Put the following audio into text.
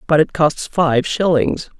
but it costs 5 shillings.